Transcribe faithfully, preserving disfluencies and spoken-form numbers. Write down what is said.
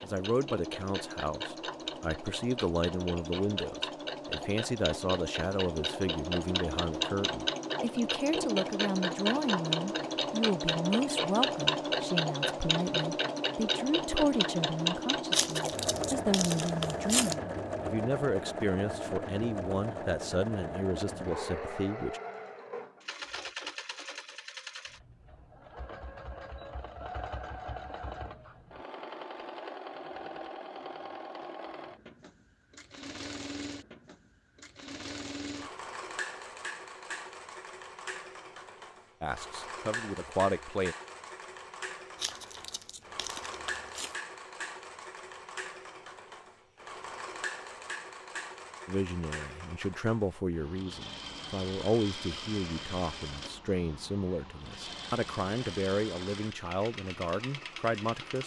As I rode by the Count's house, I perceived a light in one of the windows, and fancied I saw the shadow of his figure moving behind the curtain. "If you care to look around the drawing room, you will be most welcome," she announced politely. They drew toward each other unconsciously, as though moving in a dream. Have you never experienced for any one that sudden and irresistible sympathy which asks, covered with aquatic plants? Visionary, and should tremble for your reason, for I will always to hear you talk in strains similar to this. Not a crime to bury a living child in a garden? Cried Monte Cristo.